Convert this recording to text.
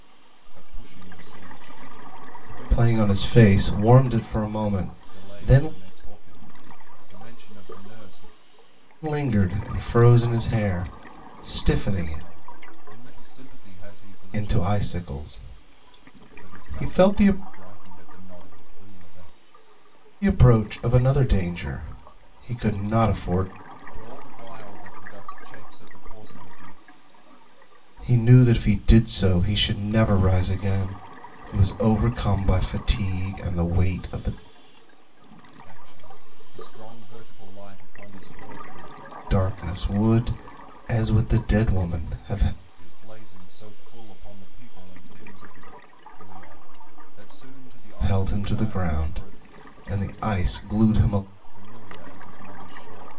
playing on his face, warmed it for a moment, then lingered and froze in his hair, stiffening it into icicles. He felt the approach of another danger. He could not afford. He knew that if he did so, he should never rise again. He was overcome by fatigue and the weight of the darkness would, as with the dead woman, have held him to the ground, and the ice glued him